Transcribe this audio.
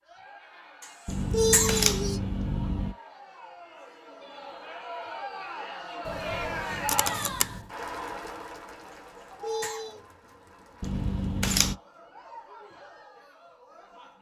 (no speech)